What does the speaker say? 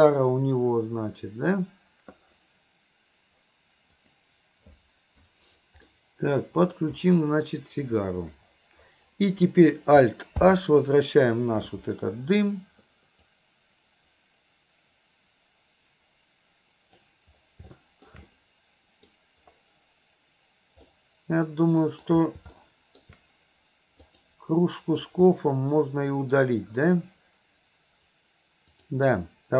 у него, значит, да? Так, подключим, значит, сигару. И теперь Alt-H, возвращаем наш вот этот дым. Я думаю, что кружку с кофем можно и удалить, да? Да.